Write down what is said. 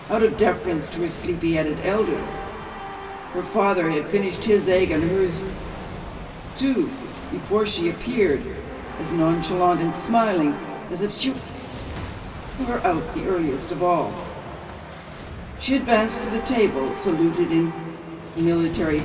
out of deference to her sleepy-headed elders. Her father had finished his egg and hers too before she appeared, as nonchalant and smiling as if she were out the earliest of all. She advanced to the table, saluted in military